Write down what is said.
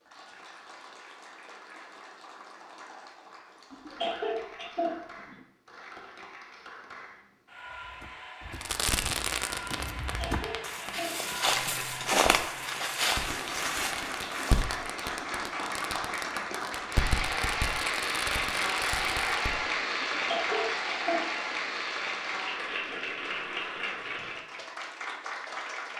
(no speech)